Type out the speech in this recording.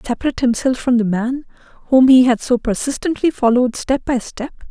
separate himself from the man whom he had so persistently followed step by step?